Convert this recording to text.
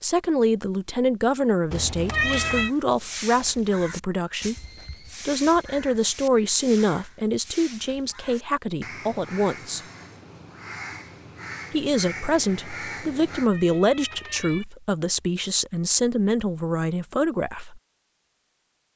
Secondly, the lieutenant governor of the state, who is the Rudolph Rassendyll of the production, does not enter the story soon enough and is too James K. Hackety all at once. He is at present the victim of the alleged truth of the specious and sentimental variety of photograph.